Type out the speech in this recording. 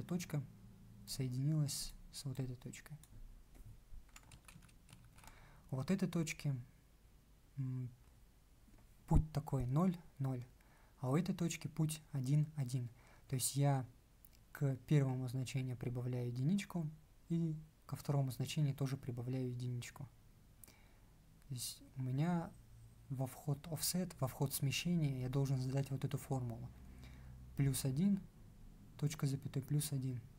точка соединилась с вот этой точкой. Вот этой точки путь такой 0, 0, а у этой точки путь 1, 1. То есть я к первому значению прибавляю единичку и ко второму значению тоже прибавляю единичку. То есть у меня во вход offset, во вход смещения я должен задать вот эту формулу. +1, точка запятой, +1.